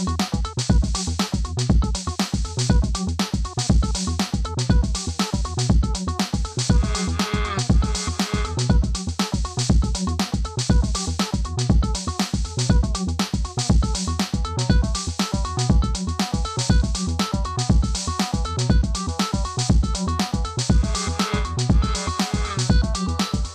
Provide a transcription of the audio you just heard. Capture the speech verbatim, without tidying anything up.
(no speech)